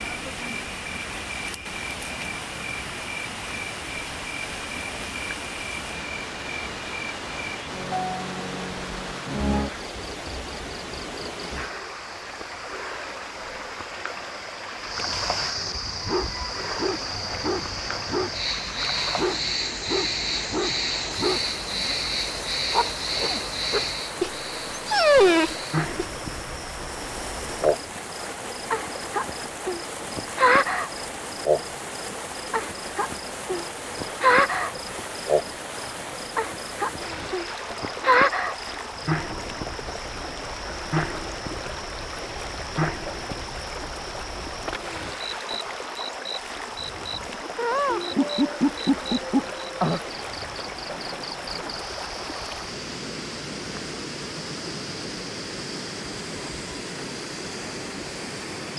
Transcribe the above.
(no speech)